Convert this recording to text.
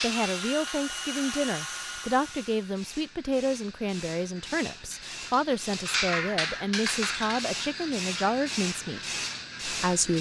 They had a real Thanksgiving dinner. The doctor gave them sweet potatoes and cranberries and turnips. Father sent a spare rib, and Mrs. Cobb a chicken and a jar of mincemeat. As